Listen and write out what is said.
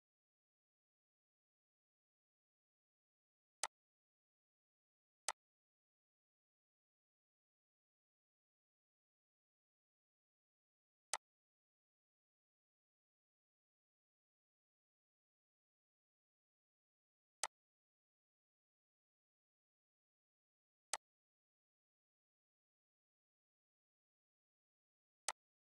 (no speech)